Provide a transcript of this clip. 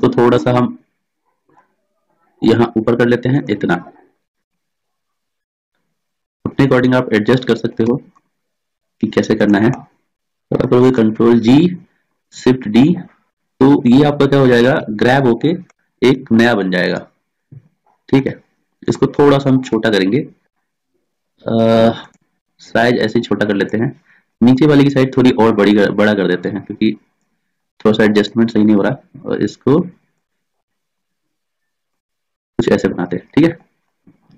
तो थोड़ा सा हम यहाँ ऊपर कर लेते हैं इतना। अपने अकॉर्डिंग आप एडजस्ट कर सकते हो कि कैसे करना है। तो आप करोगे कंट्रोल जी शिफ्ट डी, तो ये आपका क्या हो जाएगा, ग्रैब होके एक नया बन जाएगा। ठीक है, इसको थोड़ा सा हम छोटा करेंगे, साइज ऐसे ही छोटा कर लेते हैं। नीचे वाली की साइड थोड़ी और बड़ा कर देते हैं क्योंकि थोड़ा सा एडजस्टमेंट सही नहीं हो रहा, और इसको कुछ ऐसे बनाते हैं। ठीक है,